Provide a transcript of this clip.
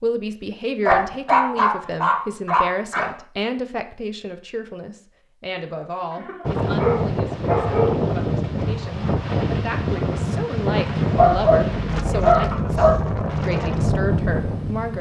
Willoughby's behaviour in taking leave of them, his embarrassment and affectation of cheerfulness, and above all, his unwillingness to accept the butler's invitation, but Thackeray was so unlike her lover, so unlike himself, greatly disturbed her. Margaret